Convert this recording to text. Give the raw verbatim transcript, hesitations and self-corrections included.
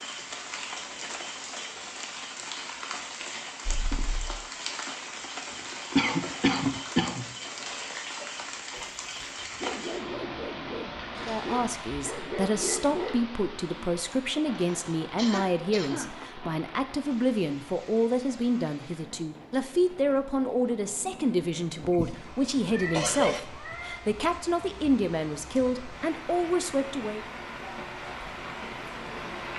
Ask is that a stop be put to the proscription against me and my adherents by an act of oblivion for all that has been done hitherto. Lafitte thereupon ordered a second division to board, which he headed himself. The captain of the Indiaman was killed, and all were swept away.